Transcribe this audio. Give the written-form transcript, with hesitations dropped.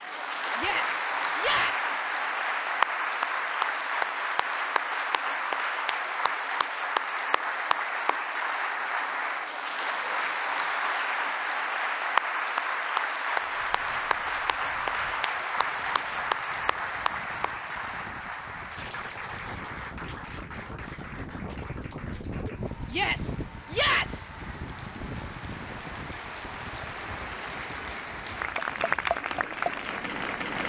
Yes! Yes! Yes! Yes!